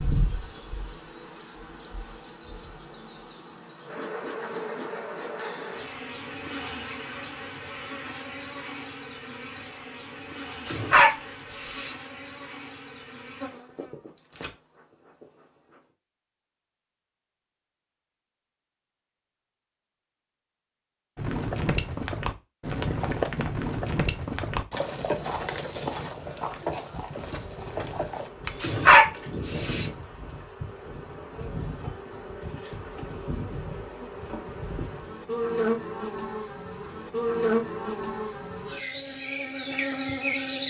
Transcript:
(no speech)